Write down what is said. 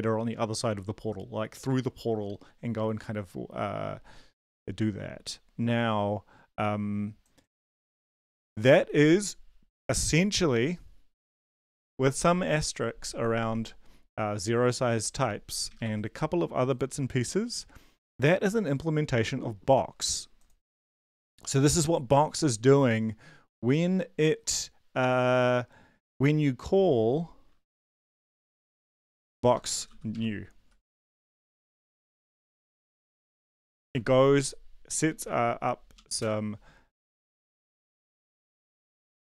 on the other side of the portal, like through the portal, and go and kind of do that. Now, that is essentially, with some asterisks around zero-size types and a couple of other bits and pieces, that is an implementation of Box. So this is what Box is doing when it when you call Box new. It goes, sets up some